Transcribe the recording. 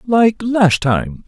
like last time.